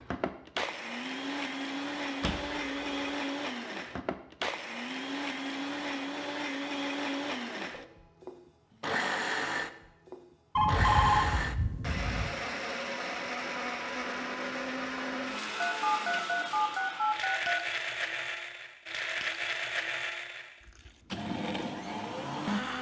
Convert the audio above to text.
(no speech)